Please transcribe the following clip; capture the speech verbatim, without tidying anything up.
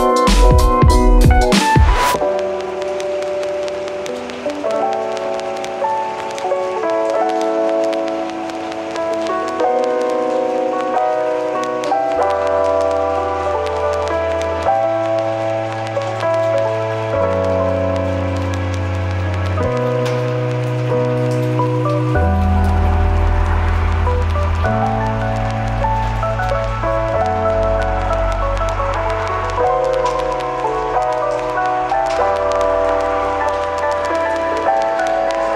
(no speech)